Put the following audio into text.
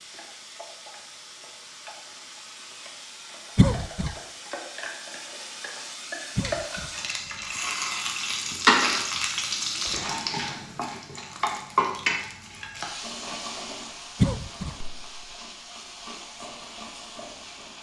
(no speech)